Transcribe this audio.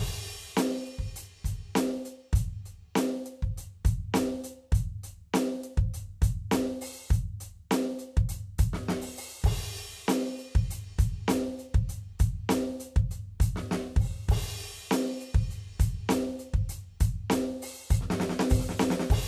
(no speech)